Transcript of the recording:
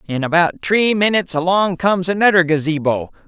In about 3 minutes, along comes another gazebo,